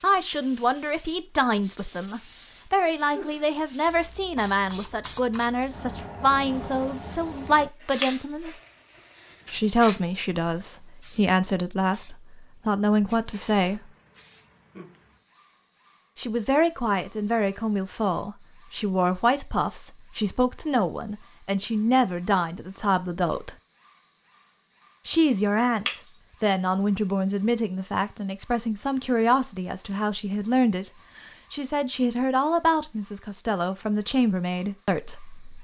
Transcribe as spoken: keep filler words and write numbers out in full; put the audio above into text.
I shouldn't wonder if he dines with them. Very likely they have never seen a man with such good manners, such fine clothes, so like a gentleman." "She tells me she does," he answered at last, not knowing what to say. She was very quiet and very comme il faut. She wore white puffs, she spoke to no one, and she never dined at the table d'hôte. "She's your aunt." Then, on Winterbourne's admitting the fact and expressing some curiosity as to how she had learned it, she said she had heard all about Missus Costello from the chambermaid.